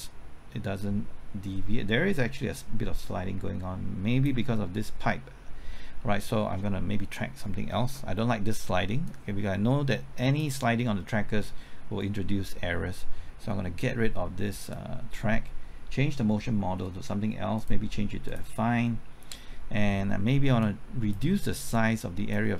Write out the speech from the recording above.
it doesn't deviate. There is actually a bit of sliding going on, maybe because of this pipe, right? So I'm gonna maybe track something else. I don't like this sliding, okay, because I know that any sliding on the trackers will introduce errors. So I'm gonna get rid of this track, change the motion model to something else, maybe change it to affine, and maybe I want to reduce the size of the area